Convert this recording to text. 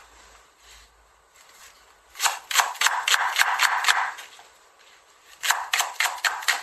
(no speech)